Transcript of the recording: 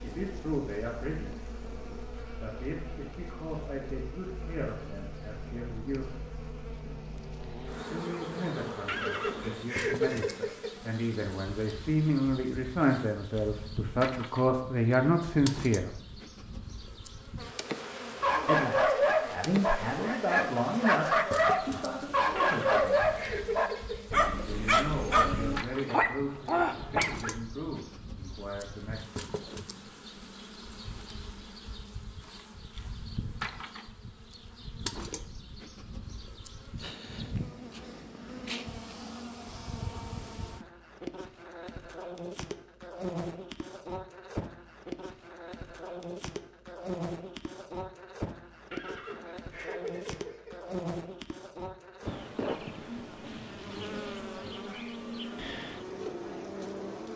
It is true they are pretty, but it's because I take good care of them and carefully use them. To me, kindergartens get used to many things, and even when they seemingly resign themselves to such because they are not sincere. Edward, having handled the dog long enough, he thought of another thing. Do you know when you're ready to prove to your discipline improved? Inquired the next visitor.